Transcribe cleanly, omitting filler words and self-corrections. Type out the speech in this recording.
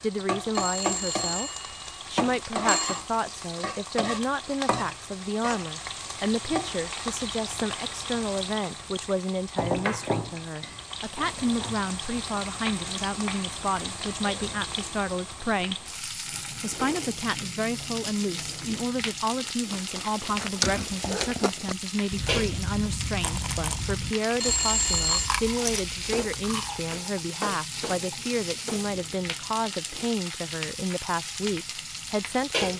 Did the reason lie in herself? She might perhaps have thought so if there had not been the facts of the armor, and the picture to suggest some external event which was an entire mystery to her. A cat can look round pretty far behind it without moving its body, which might be apt to startle its prey. The spine of the cat is very full and loose, in order that all its movements in all possible directions and circumstances may be free and unrestrained. But for Piero di Cosimo, stimulated to greater industry on her behalf by the fear that she might have been the cause of pain to her in the past week, had sent home